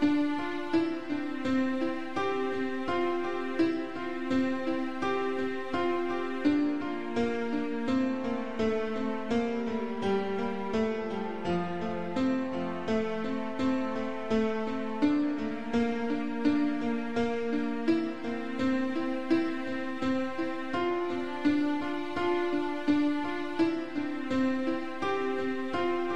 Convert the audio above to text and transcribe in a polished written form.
(no speech)